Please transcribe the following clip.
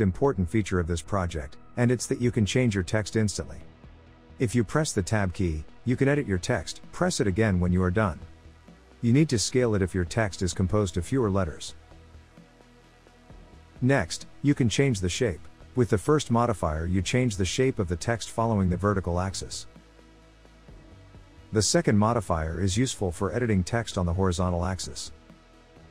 Important feature of this project, and it's that you can change your text instantly. If you press the Tab key, you can edit your text, press it again when you are done. You need to scale it if your text is composed of fewer letters. Next, you can change the shape. With the first modifier, you change the shape of the text following the vertical axis. The second modifier is useful for editing text on the horizontal axis.